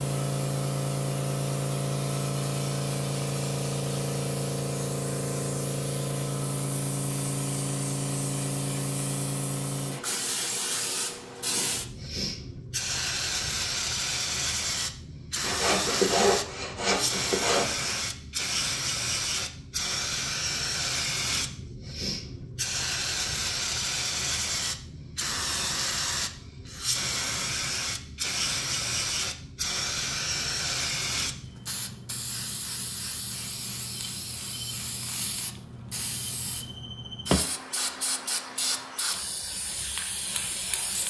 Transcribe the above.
(no speech)